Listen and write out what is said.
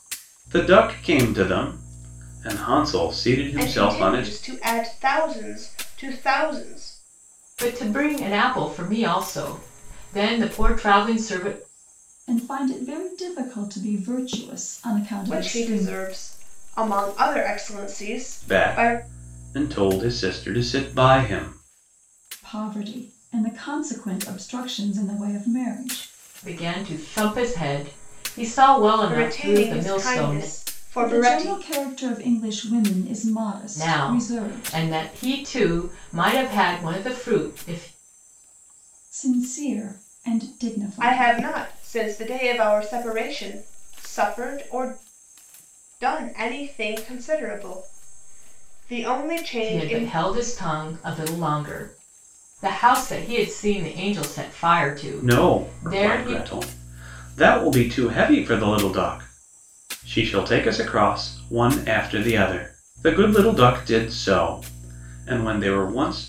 The duck came to them, and Hansel seated himself on it. To add thousands to thousands. But to bring an apple for me also. Then the poor traveling servant and find it very difficult to be virtuous on account of which he deserves, among other excellencies, back and told his sister to sit by him. Poverty and the consequent obstructions in the way of marriage. Began to thump his head. He saw well enough through the millstone. For the general character of English women is modest, reserved, and that he too might have had one of the fruit if sincere and dignified. I have not, since the day of our separation, suffered or done anything considerable. The only change he had held his tongue a little longer. The house that he had seen the angel set fire to. No, replied Gretel. That will be too heavy for the little duck. She shall take us across, one after the other. The good little duck did so, and when they were once